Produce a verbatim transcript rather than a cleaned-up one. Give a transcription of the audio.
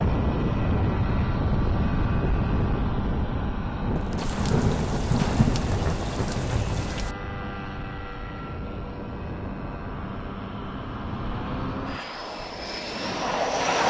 (no speech)